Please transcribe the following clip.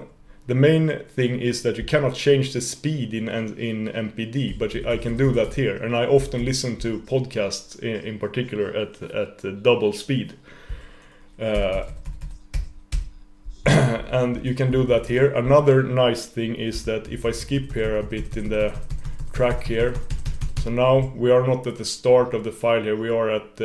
The main thing is that you cannot change the speed in MPD, but I can do that here. And I often listen to podcasts in particular at double speed. And you can do that here. Another nice thing is that if I skip here a bit in the track here, so now we are not at the start of the file here, we are at